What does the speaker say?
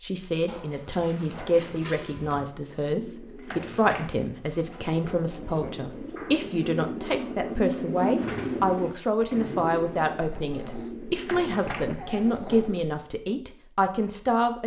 she said in a tone he scarcely recognised as hers. It frightened him as if it came from a sepulchre. "If you do not take that purse away, I will throw it in the fire without opening it. If my husband cannot give me enough to eat, I can starve